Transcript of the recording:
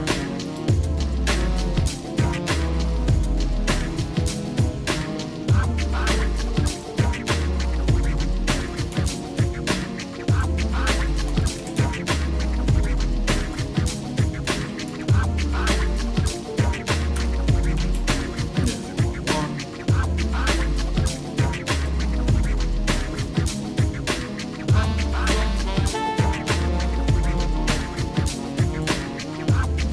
(no speech)